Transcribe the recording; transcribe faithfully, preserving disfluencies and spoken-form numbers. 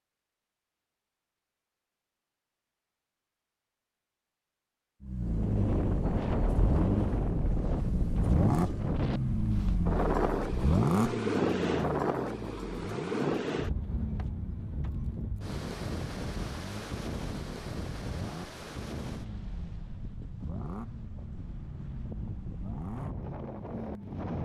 (no speech)